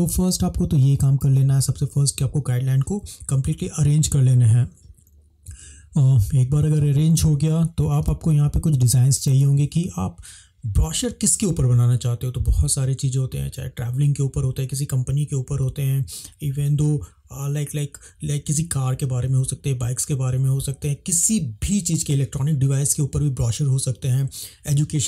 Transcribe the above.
तो फर्स्ट आपको तो ये काम कर लेना है सबसे फर्स्ट कि आपको गाइडलाइन को कम्प्लीटली अरेंज कर लेना है। एक बार अगर अरेंज हो गया तो आपको यहाँ पे कुछ डिज़ाइंस चाहिए होंगे कि आप ब्रोशर किसके ऊपर बनाना चाहते हो। तो बहुत सारी चीज़ें होते हैं, चाहे ट्रैवलिंग के ऊपर होते हैं, किसी कंपनी के ऊपर होते हैं, इवन दो लाइक किसी कार के बारे में हो सकते हैं, बाइक्स के बारे में हो सकते हैं, किसी भी चीज़ के इलेक्ट्रॉनिक डिवाइस के ऊपर भी ब्रोशर हो सकते हैं, एजुकेशन